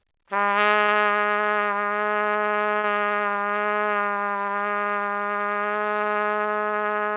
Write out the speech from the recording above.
(no speech)